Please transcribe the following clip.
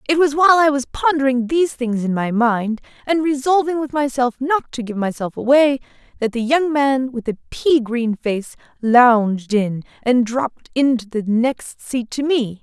It was while I was pondering these things in my mind and resolving with myself not to give myself away that the young man with the pea-green face lounged in and dropped into the next seat to me.